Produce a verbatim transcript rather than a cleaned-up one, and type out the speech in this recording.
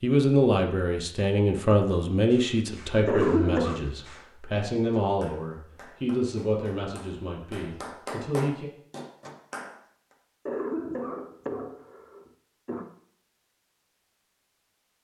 He was in the library, standing in front of those many sheets of typewritten messages, passing them all over, heedless of what their messages might be, until he came.